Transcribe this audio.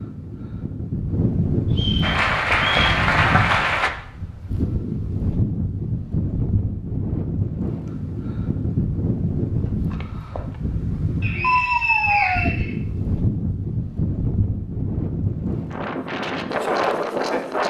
(no speech)